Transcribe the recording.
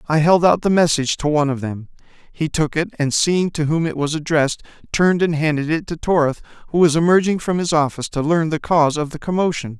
I held out the message to one of them. He took it, and seeing to whom it was addressed, turned and handed it to Torith, who was emerging from his office to learn the cause of the commotion.